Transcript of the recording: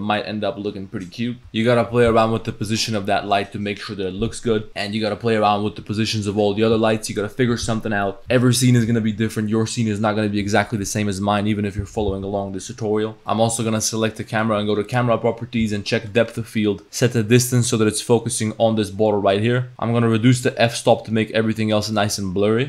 might end up looking pretty cute. You gotta play around with the position of that light to make sure that it looks good, and you gotta play around with the positions of all the other lights. You gotta figure something out. Every scene is gonna be different. Your scene is not gonna be exactly the same as mine, even if you're following along this tutorial. I'm also gonna select the camera and go to camera properties and check depth of field. Set the distance so that it's focusing on this border right here. I'm gonna reduce the f-stop to make everything else nice and blurry.